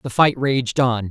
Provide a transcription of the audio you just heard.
The fight raged on,